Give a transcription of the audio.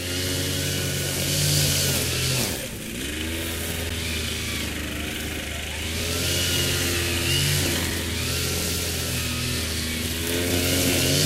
(no speech)